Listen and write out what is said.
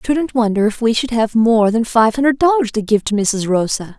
Shouldn't wonder if we should have more than $500 to give to Mrs. Rosa.